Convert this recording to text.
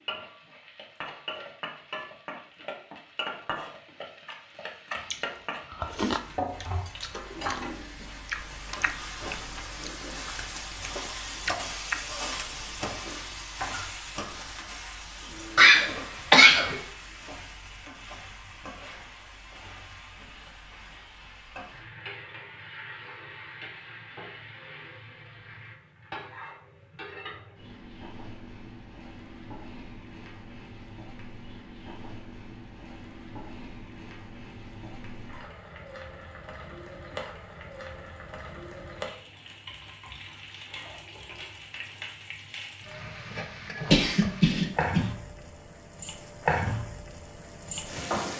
(no speech)